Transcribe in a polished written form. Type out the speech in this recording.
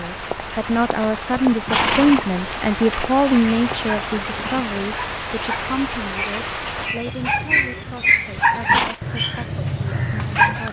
Had not our sudden disappointment and the appalling nature of the discovery which accompanied it laid entirely prostrate every active faculty of mind and body.